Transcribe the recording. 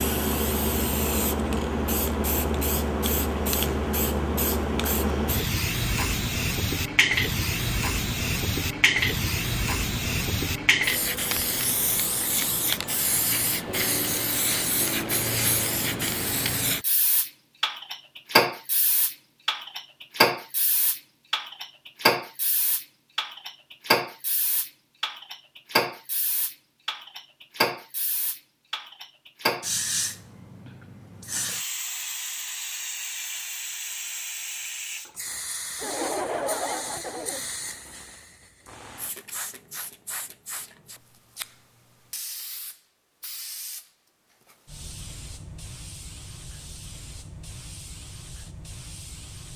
(no speech)